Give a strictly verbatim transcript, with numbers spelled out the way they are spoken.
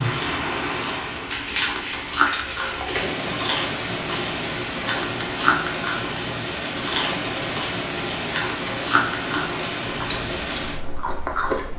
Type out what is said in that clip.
(no speech)